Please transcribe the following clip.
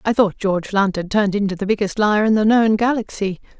I thought George Lunt had turned into the biggest liar in the known galaxy.